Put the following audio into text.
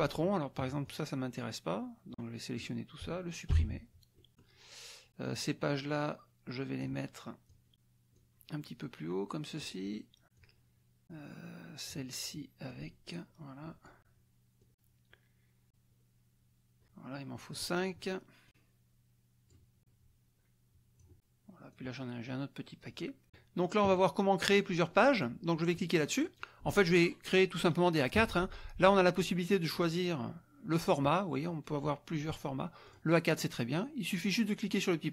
patron, alors par exemple ça m'intéresse pas, donc je vais sélectionner tout ça, le supprimer. Ces pages là, je vais les mettre un petit peu plus haut comme ceci. Celle-ci avec, voilà. Voilà, il m'en faut 5. Voilà, puis là j'ai un autre petit paquet. Donc là on va voir comment créer plusieurs pages. Donc je vais cliquer là-dessus. En fait je vais créer tout simplement des A4. Hein. Là on a la possibilité de choisir le format. Vous voyez, on peut avoir plusieurs formats. Le A4 c'est très bien. Il suffit juste de cliquer sur le petit